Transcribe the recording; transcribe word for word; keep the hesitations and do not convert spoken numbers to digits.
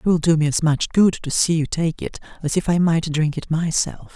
It will do me as much good to see you take it as if I might drink it myself.